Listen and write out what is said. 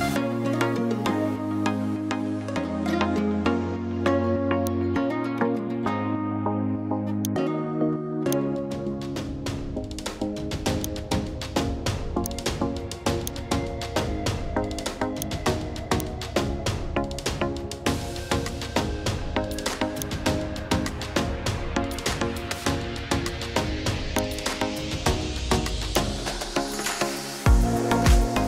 (no speech)